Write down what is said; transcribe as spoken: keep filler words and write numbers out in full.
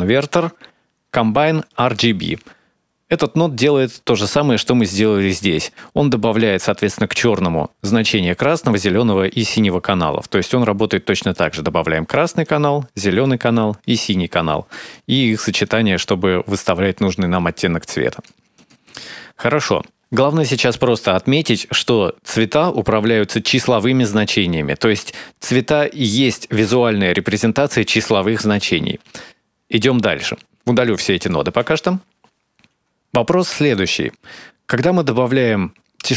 Verter Combine ар джи би. Этот нод делает то же самое, что мы сделали здесь. Он добавляет, соответственно, к черному значение красного, зеленого и синего каналов. То есть он работает точно так же. Добавляем красный канал, зеленый канал и синий канал. И их сочетание, чтобы выставлять нужный нам оттенок цвета. Хорошо. Главное сейчас просто отметить, что цвета управляются числовыми значениями. То есть цвета и есть визуальная репрезентация числовых значений. Идем дальше. Удалю все эти ноды пока что. Вопрос следующий. Когда мы добавляем